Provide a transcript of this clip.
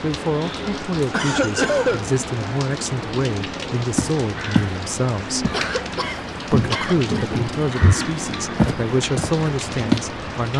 For all corporeal creatures exist in a more excellent way than the soul can know themselves. Or conclude that the intelligible species by which our soul understands are not